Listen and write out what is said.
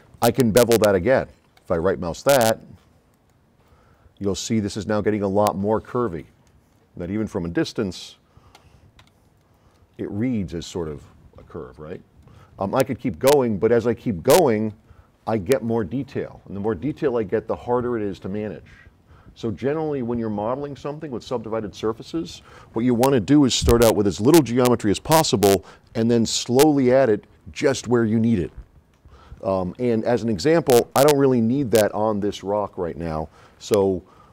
I can bevel that again. If I right mouse that, you'll see this is now getting a lot more curvy. That even from a distance, it reads as sort of a curve, right? I could keep going, but as I keep going, I get more detail. And the more detail I get, the harder it is to manage. So generally, when you're modeling something with subdivided surfaces, what you want to do is start out with as little geometry as possible and then slowly add it just where you need it. And as an example, I don't really need that on this rock right now. So